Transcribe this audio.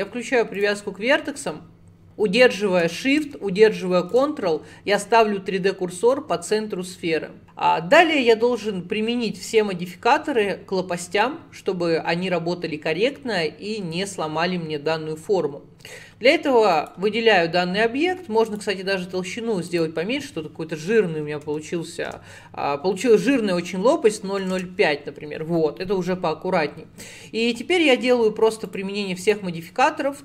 Я включаю привязку к вертексам, удерживая Shift, удерживая Ctrl, я ставлю 3D-курсор по центру сферы. Далее я должен применить все модификаторы к лопастям, чтобы они работали корректно и не сломали мне данную форму. Для этого выделяю данный объект. Можно, кстати, даже толщину сделать поменьше, что-то какой-то жирный у меня получился. Получилась жирная очень лопасть 0,05, например. Вот, это уже поаккуратней. И теперь я делаю просто применение всех модификаторов.